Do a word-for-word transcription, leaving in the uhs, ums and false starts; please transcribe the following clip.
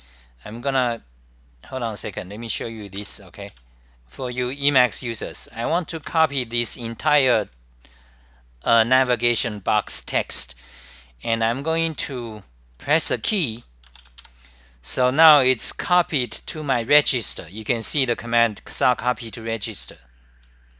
I'm gonna hold on a second. Let me show you this. Okay, for you Emacs users, I want to copy this entire uh, navigation box text, and I'm going to press a key. So now it's copied to my register. You can see the command xar copy to register.